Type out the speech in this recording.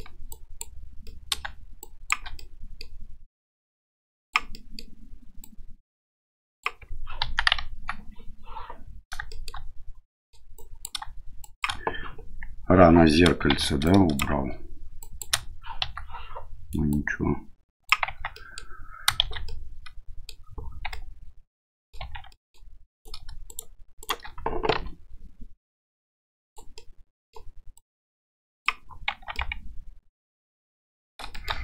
Рано зеркальце, да, убрал. Ну ничего.